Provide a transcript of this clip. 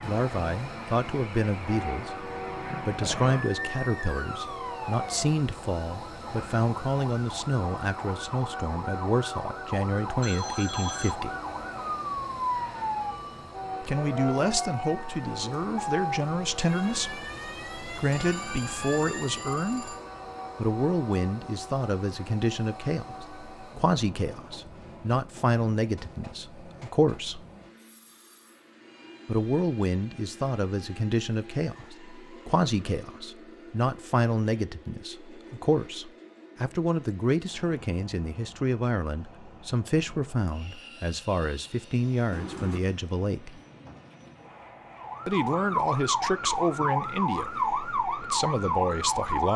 Larvae thought to have been of beetles, but described as caterpillars, not seen to fall, but found crawling on the snow after a snowstorm at Warsaw, January 20th, 1850. Can we do less than hope to deserve their generous tenderness, granted before it was earned? But a whirlwind is thought of as a condition of chaos, quasi-chaos, not final negativeness, of course. But a whirlwind is thought of as a condition of chaos, quasi-chaos, not final negativeness, of course. After one of the greatest hurricanes in the history of Ireland, some fish were found as far as 15 yards from the edge of a lake. But he'd learned all his tricks over in India. But some of the boys thought he lied.